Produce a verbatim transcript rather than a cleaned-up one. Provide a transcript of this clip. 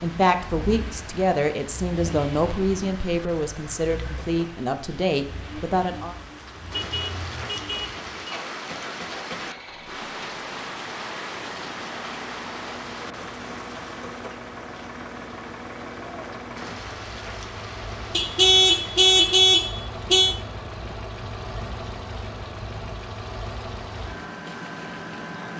In fact, for weeks together it seemed as though no Parisian paper was considered complete and up to date without an